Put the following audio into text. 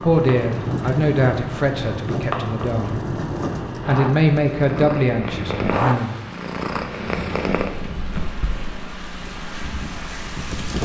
Poor dear, I've no doubt it frets her to be kept in the dark, and it may make her doubly anxious about me.